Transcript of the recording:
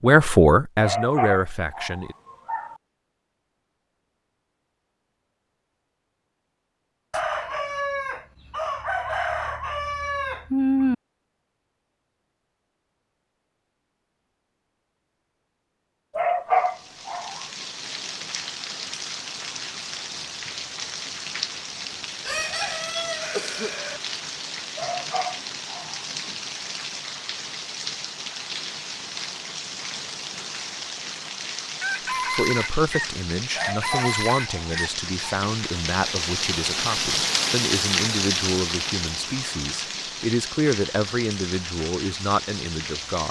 Wherefore, as no rarefaction For in a perfect image, nothing is wanting that is to be found in that of which it is a copy. Then is an individual of the human species. It is clear that every individual is not an image of God.